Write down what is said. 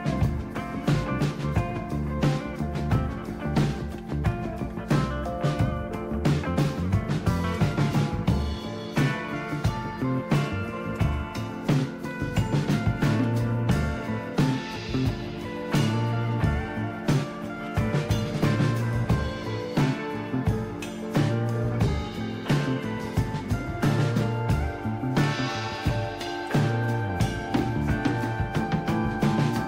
(no speech)